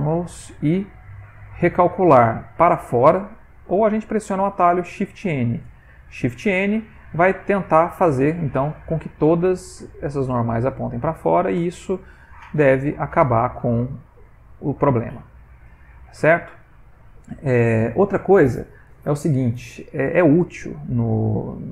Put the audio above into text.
Mouse e recalcular para fora, ou a gente pressiona o atalho Shift N. Shift N vai tentar fazer então com que todas essas normais apontem para fora, e isso deve acabar com o problema, certo? Outra coisa é o seguinte, é útil